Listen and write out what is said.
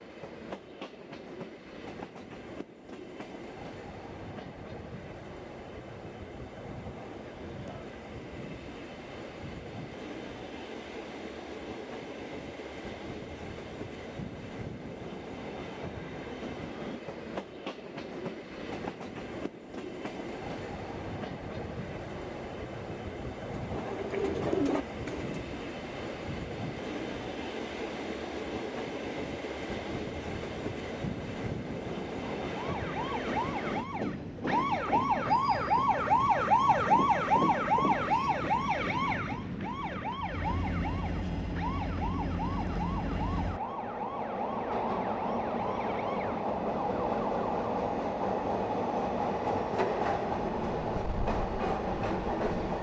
(no speech)